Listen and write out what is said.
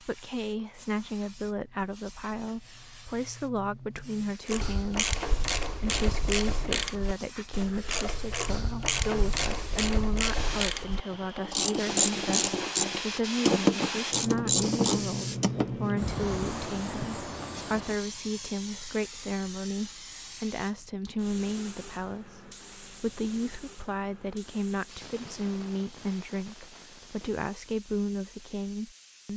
But Kay, snatching a billet out of the pile, placed the log between her two hands, and she squeezed it so that it became a twisted coil, filled with dust, and they will not part until thou dost either confess that the maiden wished not in the world, or until we obtain her. Arthur received him with great ceremony, and asked him to remain at the palace. But the youth replied that he came not to consume meat and drink, but to ask a boon of the king.